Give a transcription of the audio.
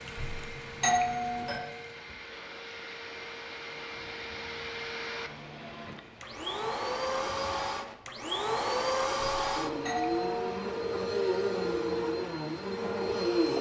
(no speech)